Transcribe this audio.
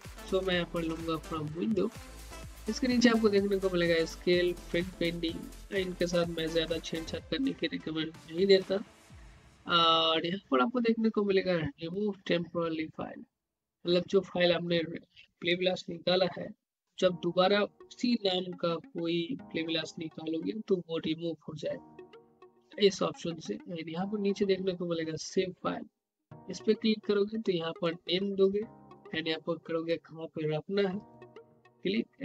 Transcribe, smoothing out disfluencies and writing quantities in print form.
सो मैं यहाँ पर लूँगा फ्रॉम विंडो। इसके नीचे आपको देखने को मिलेगा स्केल, फिल पेंडिंग। इनके साथ मैं ज़्यादा छेड़छाड़ करने की रिकमेंड नहीं देता। और यहाँ पर आपको देखने को मिलेगा रिमूव टेम्पोरली फाइल, मतलब जो फाइल आपने प्ले ब्लास्ट निकाला है, जब दोबारा उसी नाम का कोई प्ले ब्लास्ट निकालोगे तो वो रिमूव हो जाए इस ऑप्शन से। यहाँ पर नीचे देखने को मिलेगा सेव फाइल, इस पर क्लिक करोगे तो यहाँ पर नेम दोगे एंड यहाँ पर करोगे कहाँ पर रखना है, क्लिक